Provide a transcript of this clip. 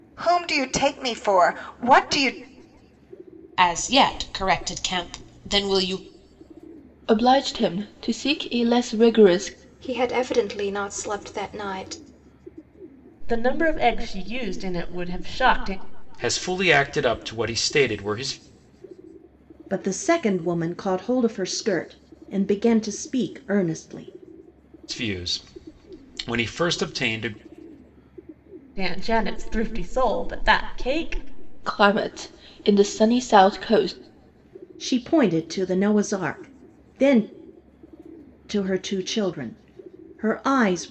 Whom do you take me for? What do you— As yet, corrected Kemp. Then will you— obliged him to seek a less rigorous— He had evidently not slept that night. The number of eggs she used in it would have shocked him. Has fully acted up to what he stated were his— But the second woman caught hold of her skirt and began to speak earnestly. Views. When he first obtained Aunt Janet's thrifty soul, but that cake— Climate in the sunny south coast. She pointed to the Noah's Ark, then to her 2 children. Her eyes